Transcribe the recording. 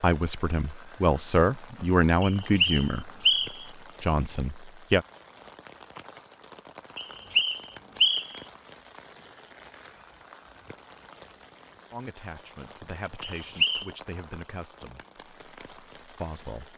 I whispered him. Well, sir, you are now in good humor. Johnson. Yep. Long attachment to the habitations to which they have been accustomed. Boswell.